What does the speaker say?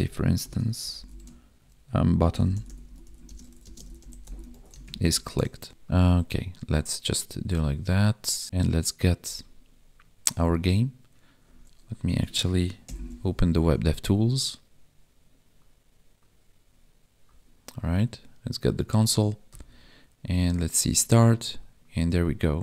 for instance, button is clicked. Okay, let's just do like that, and let's get our game. Let me actually open the web dev tools. All right, let's get the console, and let's see start, and there we go.